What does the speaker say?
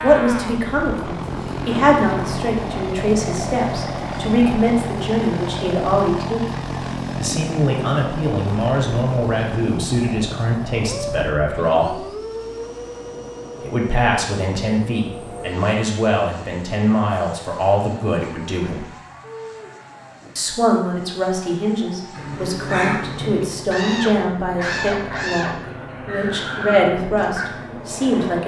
What was to become of him? He had not the strength to retrace his steps, to recommence the journey which he had already taken. The seemingly unappealing Mars Normal ragu suited his current tastes better after all. It would pass within 10 feet, and might as well have been 10 miles for all the good it would do him. Swung on its rusty hinges, was clamped to its stone jamb by a thick lock, which, red with rust, seemed like